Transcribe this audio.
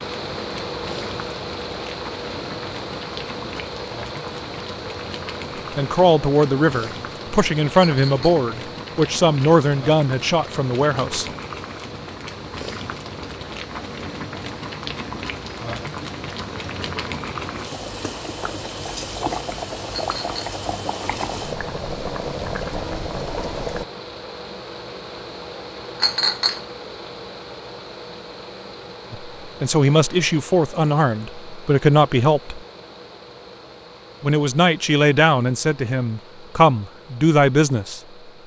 and crawled toward the river, pushing in front of him a board, which some northern gun had shot from the warehouse. And so he must issue forth unarmed, but it could not be helped. When it was night she lay down and said to him, "Come, do thy business."